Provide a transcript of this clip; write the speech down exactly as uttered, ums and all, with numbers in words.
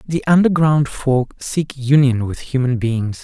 The underground folk seek union with human beings.